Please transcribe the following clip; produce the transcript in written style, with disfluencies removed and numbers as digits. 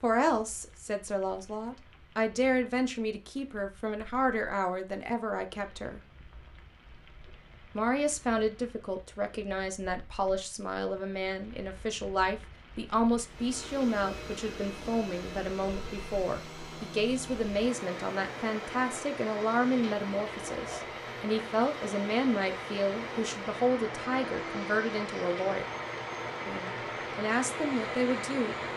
For else, said Sir Launcelot, I dare adventure me to keep her from an harder hour than ever I kept her. Marius found it difficult to recognize in that polished smile of a man in official life the almost bestial mouth which had been foaming but a moment before. He gazed with amazement on that fantastic and alarming metamorphosis, and he felt as a man might feel who should behold a tiger converted into a lawyer, and asked them what they would do